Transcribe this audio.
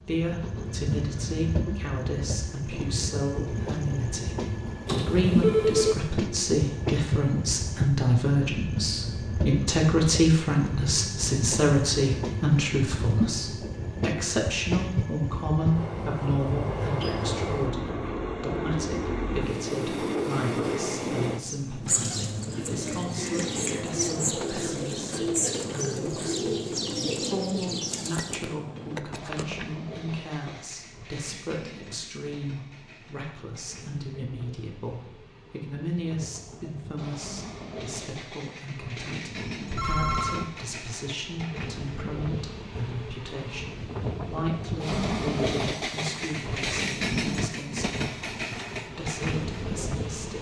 Fear, timidity, cowardice, and pusillanimity. Agreement, discrepancy, difference, and divergence. Integrity, frankness, sincerity, and truthfulness. Exceptional, uncommon, abnormal, and extraordinary. Dogmatic, bigoted, mindless, and unsympathetic. Disconsolate, desolate, pessimistic, and impossible. Formal, natural, unconventional, and careless. Desperate, extreme, reckless, and irremediable. Ignominious, infamous, despicable, and contemptible. Character, disposition, temperament, and reputation. Likely, unscrupulous, irresponsible. Desolate, pessimistic.